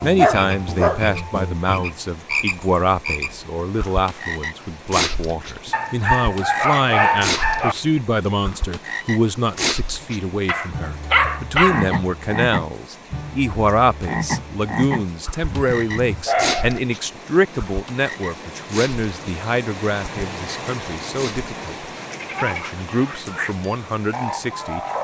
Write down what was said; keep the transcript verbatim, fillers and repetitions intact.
Many times they passed by the mouths of iguarapes, or little affluents with black waters. Minha was flying aft, pursued by the monster, who was not six feet away from her. Between them were canals, iguarapes, lagoons, temporary lakes, an inextricable network which renders the hydrography of this country so difficult. French, in groups of from one hundred sixty